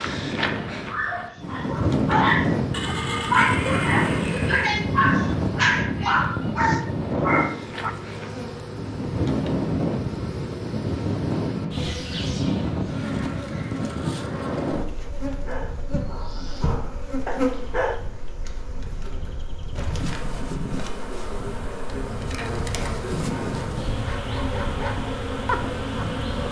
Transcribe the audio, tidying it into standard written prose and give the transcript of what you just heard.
(no speech)